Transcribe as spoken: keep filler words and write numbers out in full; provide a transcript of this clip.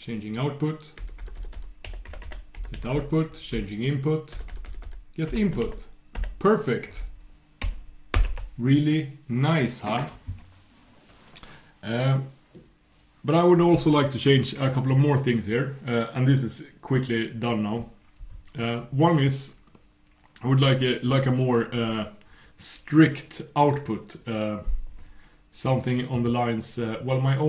changing output, get output, changing input, get input. Perfect. Really nice, huh? Uh, but I would also like to change a couple of more things here, uh, and this is quickly done now. Uh, one is I would like a, like a more uh, strict output, uh, something on the lines, uh, well, my own